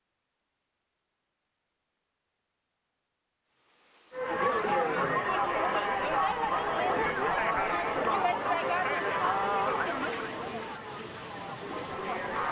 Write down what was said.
(no speech)